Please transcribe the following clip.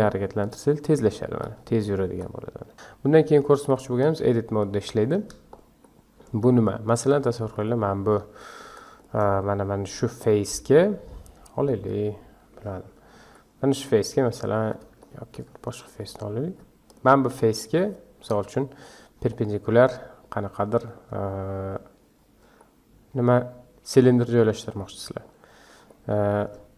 harakatlantirsangiz tezlashadi, mana tez yuradigan bo'ladi. Bundan keyin ko'rsatmoqchi bo'lganimiz edit modda ishlaydi. Bu nima? Masalan, tasavvur qilinglar, men bu mana shu face ga olaylik, biladi. Mana shu face ga masalan yoki boshqa face ni olaylik. Men bu face ga misol uchun perpendikulyar qanaqadir nima silindr joylashtirmoqchisizlar.